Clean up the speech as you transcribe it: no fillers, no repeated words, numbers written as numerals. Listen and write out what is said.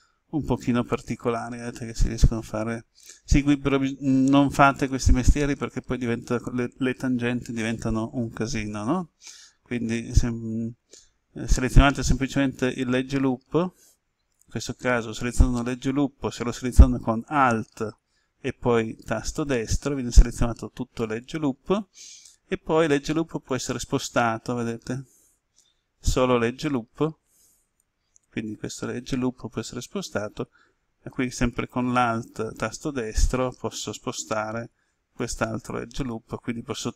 un pochino particolari, vedete che si riescono a fare. Sì, qui però non fate questi mestieri perché poi le tangenti diventano un casino, no? Quindi selezionate semplicemente il legge loop, in questo caso selezionano legge loop, se lo seleziono con Alt e poi tasto destro, viene selezionato tutto legge loop, e poi legge loop può essere spostato, vedete? Solo legge loop, quindi questo legge loop può essere spostato, e qui sempre con l'Alt tasto destro posso spostare quest'altro legge loop, quindi posso